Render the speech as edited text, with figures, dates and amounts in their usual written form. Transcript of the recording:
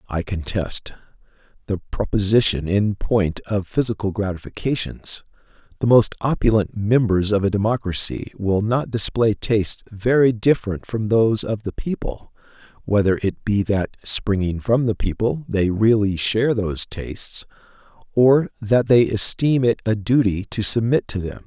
I contest the proposition in point of physical gratifications. The most opulent members of a democracy will not display tastes very different from those of the people, whether it be that springing from the people they really share those tastes, or that they esteem it a duty to submit to them.